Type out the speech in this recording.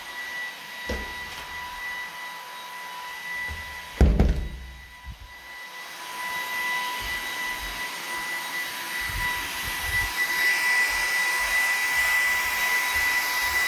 (no speech)